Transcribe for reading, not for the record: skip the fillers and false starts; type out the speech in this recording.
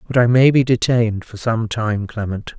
but I may be detained for some time, Clement.